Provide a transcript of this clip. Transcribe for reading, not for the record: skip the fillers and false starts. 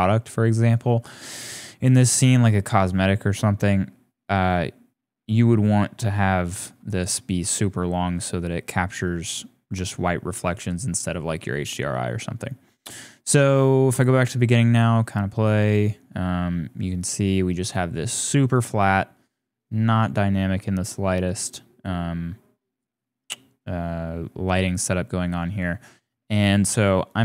product, for example, in this scene, like a cosmetic or something, you would want to have this be super long so that it captures just white reflections instead of like your HDRI or something. So if I go back to the beginning now, kind of play, you can see we just have this super flat, not dynamic in the slightest lighting setup going on here. And so I'm